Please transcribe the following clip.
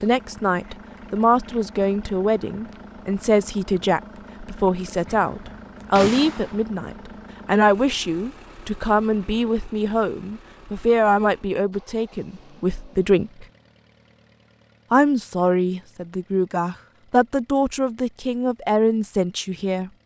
The next night the master was going to a wedding, and says he to Jack, before he set out, "I'll leave at midnight, and I wish you to come and be with me home, for fear I might be overtaken with the drink." "I'm sorry," said the Gruagach, "that the daughter of the King of Erin sent you here.